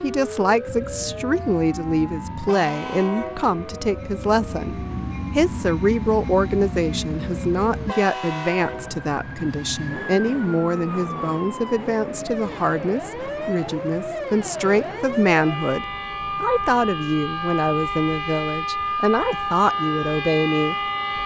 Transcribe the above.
He dislikes extremely to leave his play and come to take his lesson. His cerebral organization has not yet advanced to that condition any more than his bones have advanced to the hardness, rigidness, and strength of manhood. I thought of you when I was in the village, and I thought you would obey me.